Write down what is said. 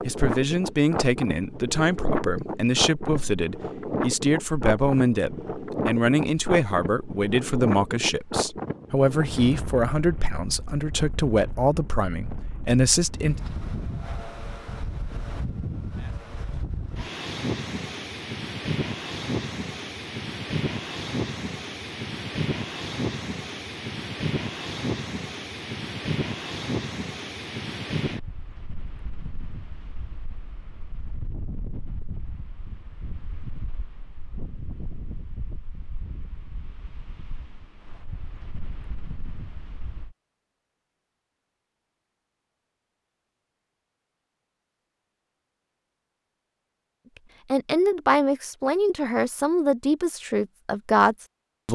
His provisions being taken in, the time proper, and the ship well fitted, he steered for Bab el-Mandeb, and running into a harbor, waited for the Malka ships. However, he, for 100 pounds, undertook to wet all the priming, and assist in and ended by explaining to her some of the deepest truths of God's